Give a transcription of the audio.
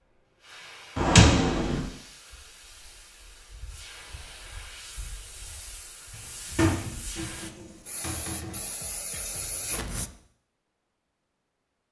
(no speech)